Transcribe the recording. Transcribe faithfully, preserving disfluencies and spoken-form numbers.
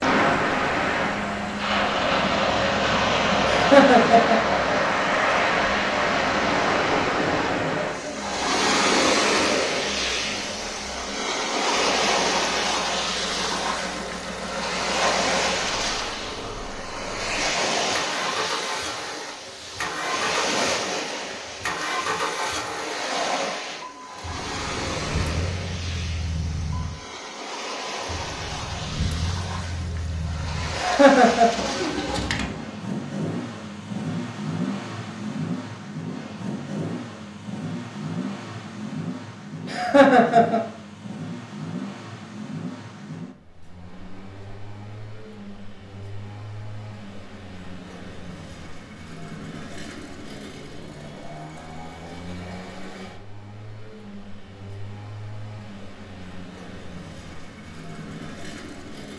(no speech)